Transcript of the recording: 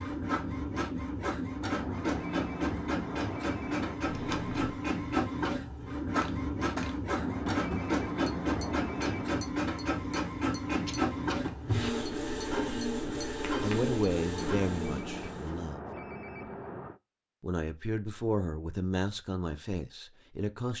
I went away very much in love. When I appeared before her with a mask on my face, in a costume